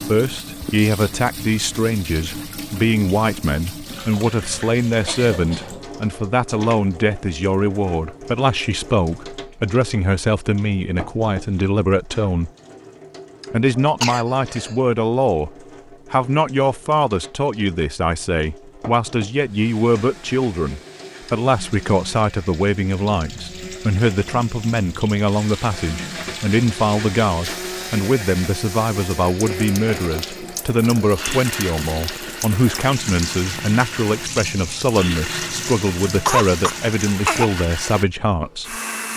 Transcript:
First, ye have attacked these strangers, being white men, and would have slain their servant, and for that alone death is your reward. At last she spoke, addressing herself to me in a quiet and deliberate tone. And is not my lightest word a law? Have not your fathers taught you this, I say, whilst as yet ye were but children? At last we caught sight of the waving of lights, and heard the tramp of men coming along the passage, and in filed the guard, and with them the survivors of our would-be murderers, to the number of 20 or more, on whose countenances a natural expression of sullenness struggled with the terror that evidently filled their savage hearts.